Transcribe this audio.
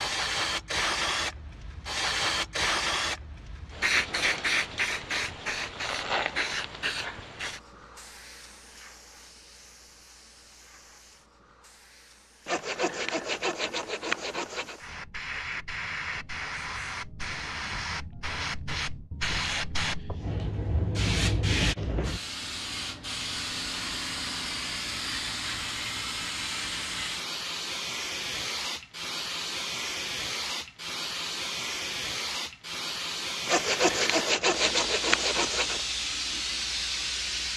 (no speech)